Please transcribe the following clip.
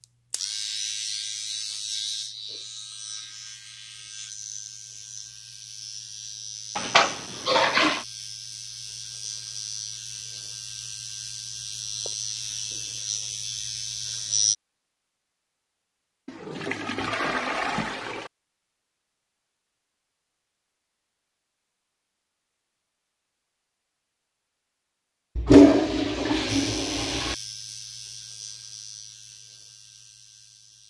(no speech)